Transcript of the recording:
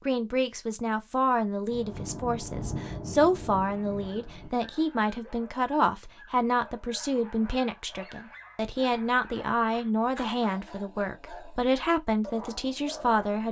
Green Breeks was now far in the lead of his forces, so far in the lead that he might have been cut off, had not the pursued been panic stricken, that he had not the eye nor the hand for the work. But it happened that the teacher's father had